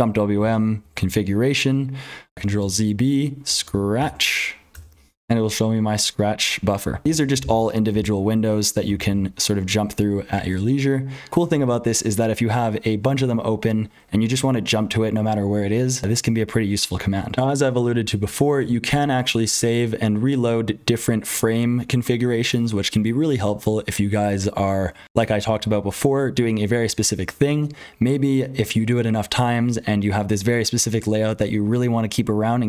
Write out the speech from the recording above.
dump WM configuration, Control ZB, scratch, and it will show me my scratch buffer. These are just all individual windows that you can sort of jump through at your leisure. Cool thing about this is that if you have a bunch of them open and you just want to jump to it no matter where it is, this can be a pretty useful command. Now, as I've alluded to before, you can actually save and reload different frame configurations, which can be really helpful if you guys are, like I talked about before, doing a very specific thing. Maybe if you do it enough times and you have this very specific layout that you really want to keep around and